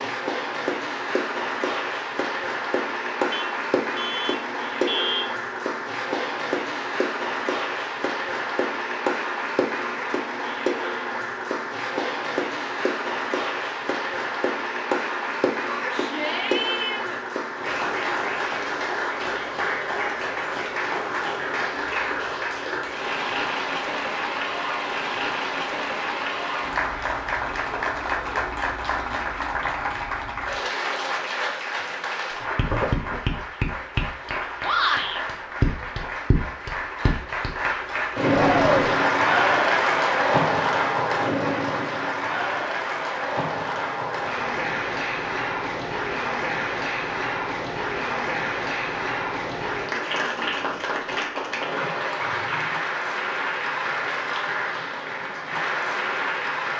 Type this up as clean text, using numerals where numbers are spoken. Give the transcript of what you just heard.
Shame!